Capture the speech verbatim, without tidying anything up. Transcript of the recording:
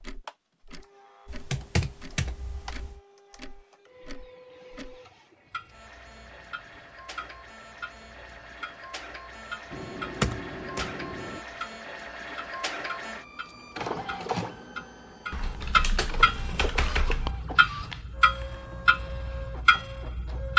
(no speech)